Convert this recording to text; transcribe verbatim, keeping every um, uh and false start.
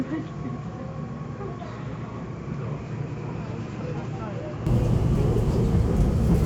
(no speech)